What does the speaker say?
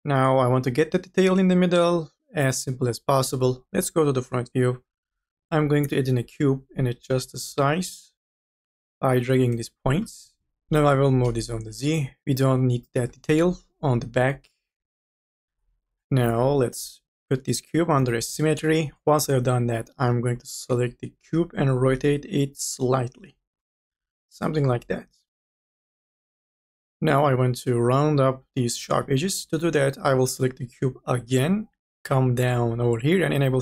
Now I want to get the detail in the middle as simple as possible. Let's go to the front view. I'm going to add in a cube and adjust the size by dragging these points. Now I will move this on the Z. We don't need that detail on the back. Now let's put this cube under a symmetry. Once I've done that, I'm going to select the cube and rotate it slightly. Something like that. Now I want to round up these sharp edges. To do that, I will select the cube again, come down over here and enable